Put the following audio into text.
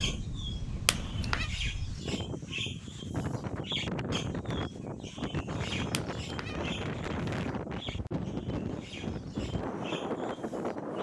(no speech)